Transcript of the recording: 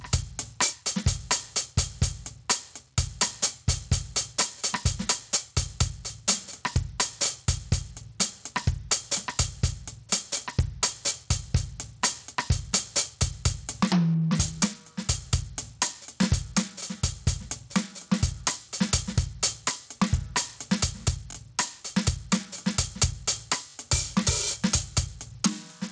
(no speech)